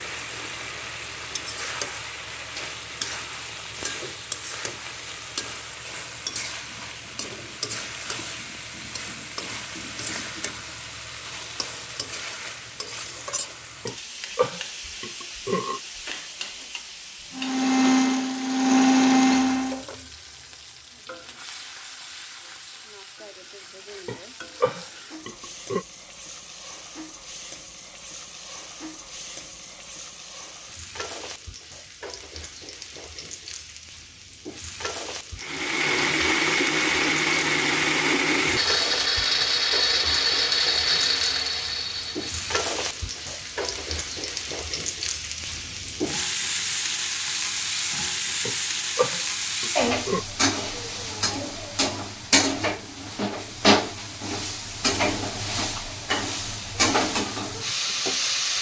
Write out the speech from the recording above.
(no speech)